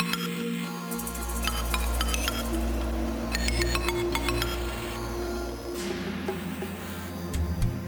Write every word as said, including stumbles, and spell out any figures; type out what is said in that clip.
(no speech)